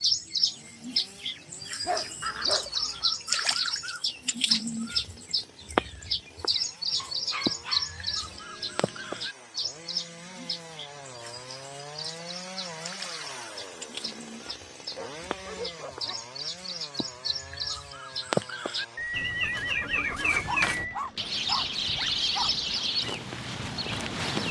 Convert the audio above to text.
(no speech)